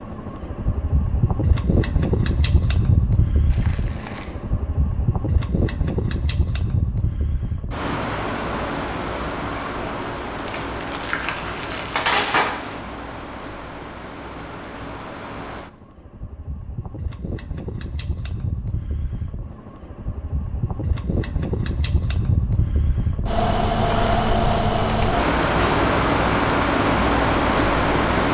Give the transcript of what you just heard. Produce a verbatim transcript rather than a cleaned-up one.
(no speech)